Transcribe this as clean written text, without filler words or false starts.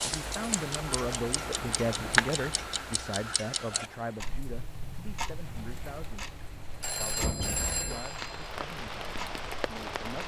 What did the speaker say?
He found the number of those that were gathered together, besides that of the tribe of Judah, to be 700,000. While the tribe was 70,000.